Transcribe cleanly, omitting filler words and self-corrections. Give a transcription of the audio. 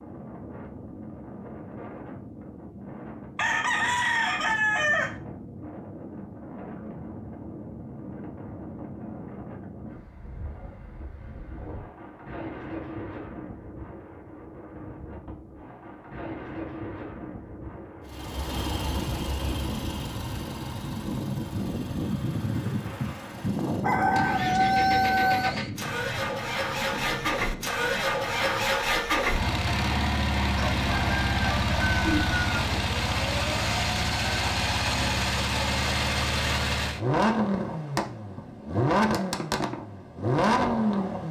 (no speech)